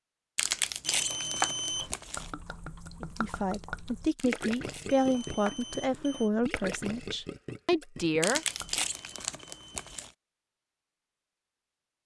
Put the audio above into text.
Dignified. And dignity very important to every royal personage. My dear,